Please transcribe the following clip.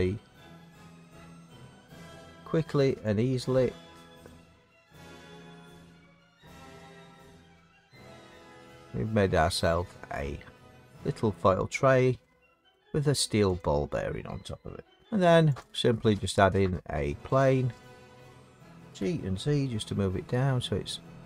quickly and easily. We've made ourselves a little foil tray with a steel ball bearing on top of it. And then simply just add in a plane, G and Z just to move it down so it's